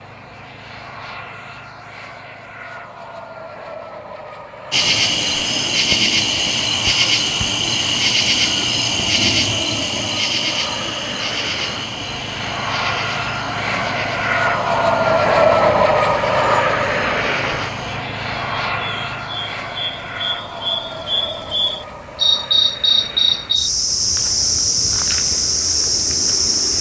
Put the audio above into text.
(no speech)